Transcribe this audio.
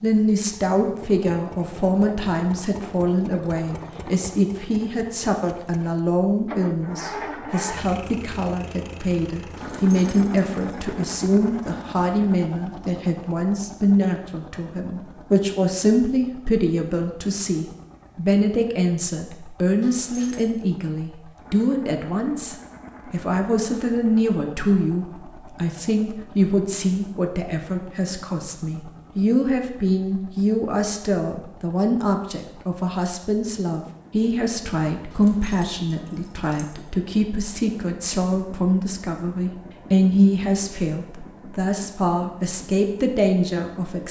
Then this stout figure of former times had fallen away, as if he had suffered under long illness. His healthy color had faded. He made an effort to assume the hearty manner that had once been natural to him, which was simply pitiable to see. Benedict answered, earnestly and eagerly, "Do it at once. If I was a little nearer to you, I think you would see what the effort has cost me. You have been, you are still, the one object of a husband's love. He has tried, compassionately tried, to keep a secret sorrow from discovery, and he has failed. Thus far escaped the danger of